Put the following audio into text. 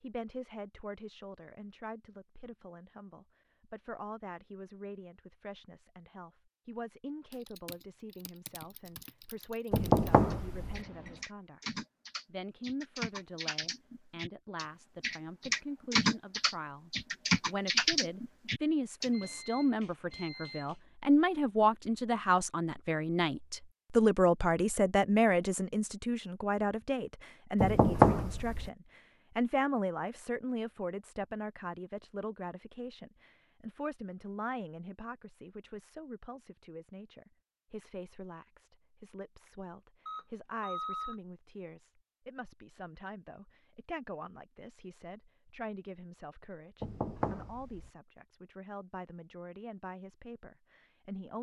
He bent his head toward his shoulder and tried to look pitiful and humble, but for all that he was radiant with freshness and health. He was incapable of deceiving himself and persuading himself that he repented of his conduct. Then came the further delay, and at last the triumphant conclusion of the trial. When acquitted, Phineas Finn was still member for Tankerville and might have walked into the House on that very night. The Liberal Party said that marriage is an institution quite out of date, and that it needs reconstruction. And family life certainly afforded Stepan Arkadyevitch little gratification, and forced him into lying and hypocrisy, which was so repulsive to his nature. His face relaxed, his lips swelled, his eyes were swimming with tears. "It must be some time, though. It can't go on like this," he said, trying to give himself courage, on all these subjects which were held by the majority and by his paper, and he